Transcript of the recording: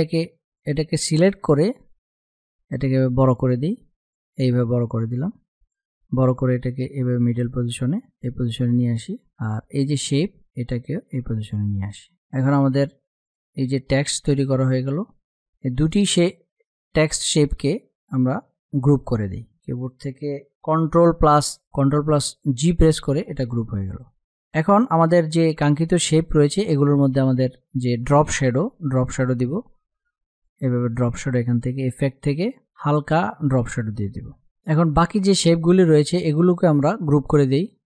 এটাকে সিলেক্ট করে এটাকে বড় করে দিই, এইভাবে বড় করে দিলাম। বড় করে এটাকে এইভাবে মিডল পজিশনে এই পজিশনে নিয়ে আসি, আর এই যে শেপ এটাকে এই পজিশনে নিয়ে আসি। এখন আমাদের এই যে টেক্সট তৈরি করা হয়ে গেল। এই দুটি টেক্সট শেপকে আমরা গ্রুপ করে দিই। কিবোর্ড থেকে Ctrl+G প্রেস করে এটা গ্রুপ হয়ে গেল। এখন আমাদের যে কাঙ্ক্ষিত শেপ রয়েছে এগুলোর মধ্যে আমাদের যে ড্রপ শ্যাডো দিব। এভাবে ড্রপ শ্যাডো এখান থেকে ইফেক্ট থেকে হালকা ড্রপ শ্যাডো দিয়ে দিব। এখন বাকি যে শেপগুলি রয়েছে এগুলোকে আমরা গ্রুপ করে দিই।